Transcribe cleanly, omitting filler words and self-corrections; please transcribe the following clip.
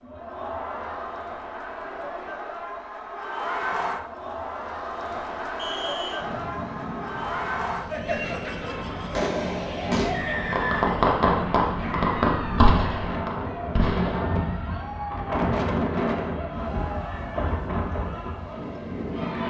(no speech)